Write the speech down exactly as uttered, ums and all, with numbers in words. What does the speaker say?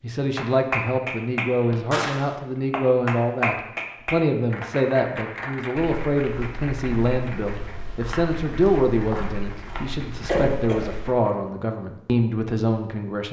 He said he should like to help the Negro. His heart went out to the Negro and all that. Plenty of them say that, but he was a little afraid of the Tennessee Land Bill. If Senator Dilworthy wasn't in it, he should suspect there was a fraud on the government, aimed with his own congressional